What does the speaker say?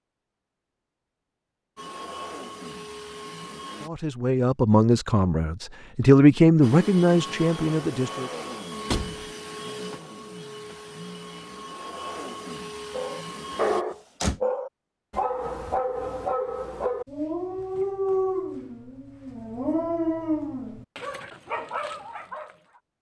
Fought his way up among his comrades until he became the recognized champion of the district.